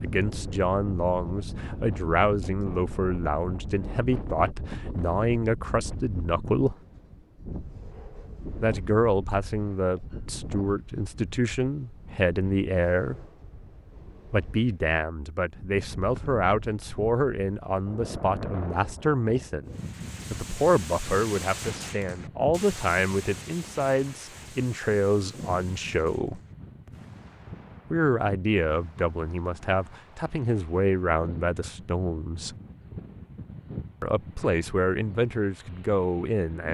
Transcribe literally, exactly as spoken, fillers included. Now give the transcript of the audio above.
Against John Long's, a drowsing loafer lounged in heavy thought, gnawing a crusted knuckle. That girl passing the Stewart Institution, head in the air. But be damned, but they smelt her out and swore her in on the spot a master mason. But the poor buffer would have to stand all the time with its insides, entrails on show. Queer idea of Dublin he must have, tapping his way round by the stones. A place where inventors could go in